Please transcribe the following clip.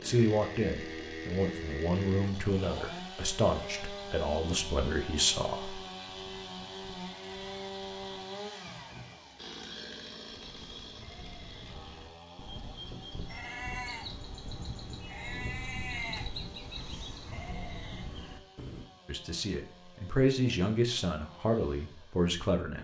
Celie walked in and went from one room to another, astonished at all the splendor he saw. To see it, and praised his youngest son heartily for his cleverness.